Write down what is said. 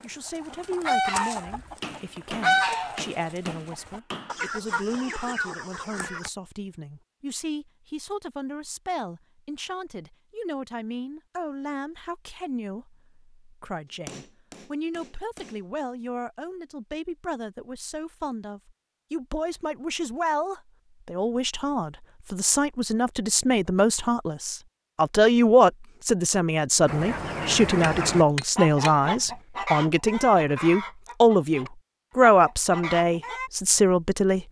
You shall say whatever you like in the morning, if you can," she added in a whisper. It was a gloomy party that went home through the soft evening. "You see, he's sort of under a spell, enchanted, you know what I mean." "Oh, lamb, how can you?" cried Jane, "when you know perfectly well you're our own little baby brother that we're so fond of." "You boys might wish as well." They all wished hard, for the sight was enough to dismay the most heartless. "I'll tell you what," said the Psammead suddenly, shooting out its long snail's eyes. "I'm getting tired of you, all of you." "Grow up some day," said Cyril bitterly.